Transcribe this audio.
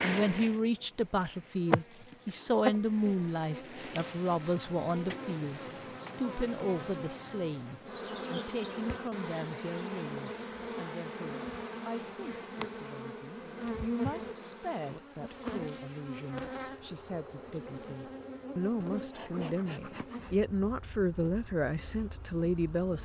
and when he reached the battlefield he saw in the moonlight that robbers were on the field, stooping over the slain, and taking from them their rings and their gold. "I think, Mr. Wensleigh, you might have spared that cruel allusion," she said with dignity. "Law must condemn me, yet not for the letter I sent to Lady Bellasis.